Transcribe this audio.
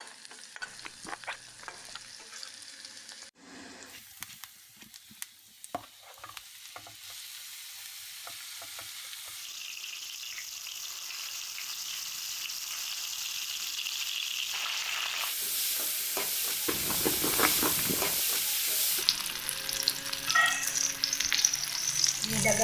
Ini